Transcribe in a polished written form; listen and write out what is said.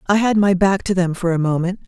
I had my back to them for a moment,